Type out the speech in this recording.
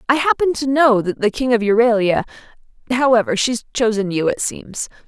I happen to know that the king of Euralia. However, she's chosen you, it seems.